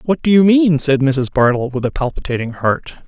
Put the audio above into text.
"What do you mean?" said Mrs. Bartle with a palpitating heart.